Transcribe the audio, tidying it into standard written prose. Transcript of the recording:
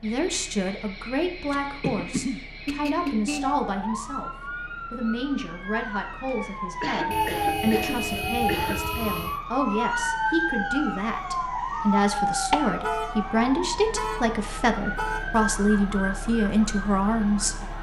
There stood a great black horse, tied up in a stall by himself, with a manger of red-hot coals at his head, and a truss of hay at his tail. Oh yes, he could do that. And as for the sword, he brandished it like a feather, crossed Lady Dorothea into her arms.